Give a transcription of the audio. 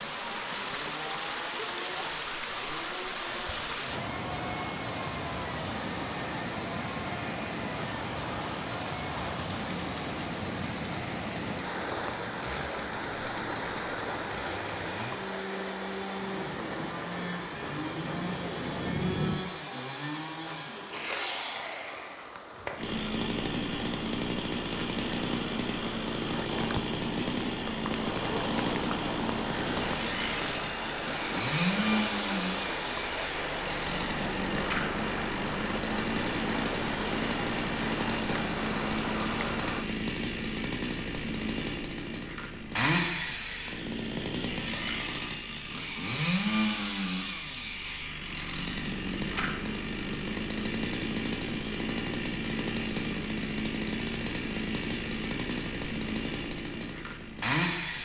(no speech)